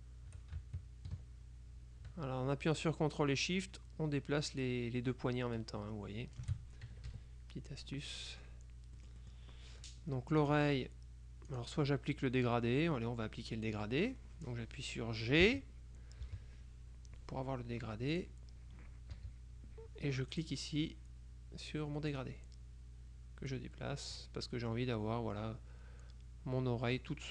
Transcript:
Voilà, en appuyant sur CTRL et SHIFT, on déplace les deux poignées en même temps, hein, vous voyez. Petite astuce. Donc l'oreille, alors soit j'applique le dégradé, allez, on va appliquer le dégradé. Donc j'appuie sur G pour avoir le dégradé. Et je clique ici sur mon dégradé, que je déplace, parce que j'ai envie d'avoir, voilà, mon oreille toute